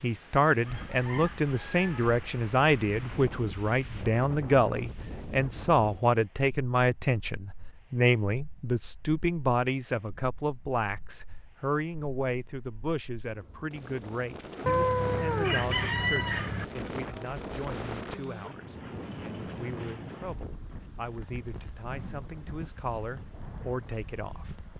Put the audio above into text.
He started and looked in the same direction as I did, which was right down the gully, and saw what had taken my attention, namely, the stooping bodies of a couple of blacks hurrying away through the bushes at a pretty good rate. He was to send the dog in search of us if we did not join him in 2 hours, and if we were in trouble I was either to tie something to his collar or take it off.